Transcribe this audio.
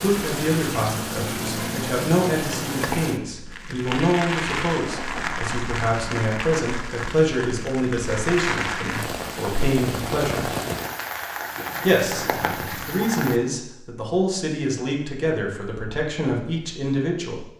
Look at the other faculties, which have no antecedent pains, and you will no longer suppose, as you perhaps may at present, that pleasure is only the cessation of pain, or pain of pleasure. Yes, the reason is that the whole city is leagued together for the protection of each individual.